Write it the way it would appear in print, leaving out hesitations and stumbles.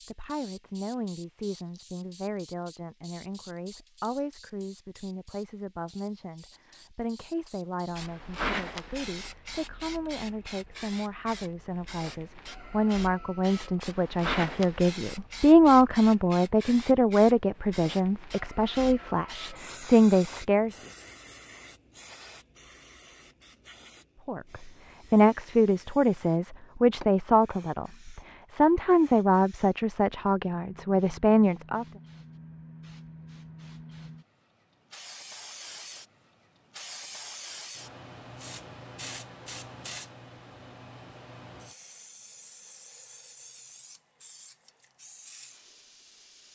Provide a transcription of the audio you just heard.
The pirates, knowing these seasons, being very diligent in their inquiries, always cruised between the places above mentioned, but in case they light on no considerable booty, they commonly undertake some more hazardous enterprises, one remarkable instance of which I shall here give you. Being all come aboard, they consider where to get provisions, especially flesh, seeing they scarce pork. The next food is tortoises, which they salt a little. Sometimes they rob such or such hog yards, where the Spaniards often